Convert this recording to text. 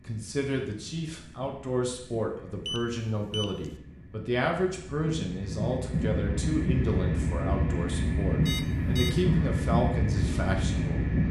considered the chief outdoor sport of the Persian nobility. But the average Persian is altogether too indolent for outdoor sport, and the keeping of falcons is fashionable.